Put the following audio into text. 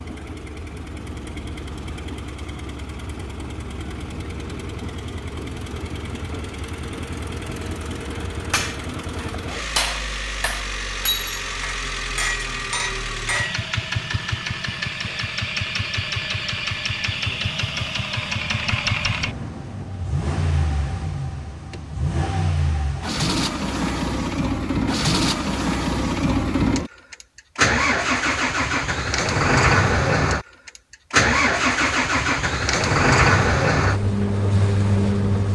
(no speech)